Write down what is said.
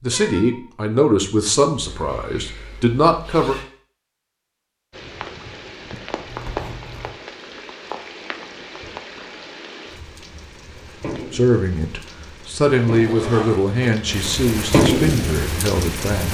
The city, I noticed with some surprise, did not cover... Observing it, suddenly with her little hand she seized his finger and held it back.